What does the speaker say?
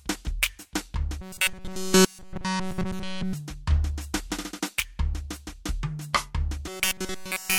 (no speech)